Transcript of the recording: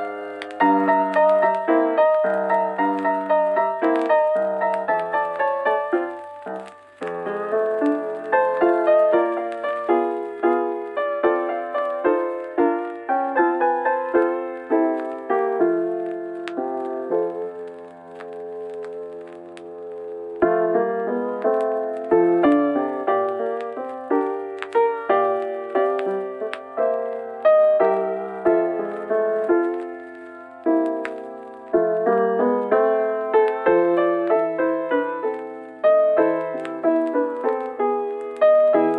(no speech)